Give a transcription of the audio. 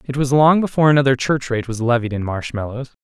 It was long before another church rate was levied in Marshmallows.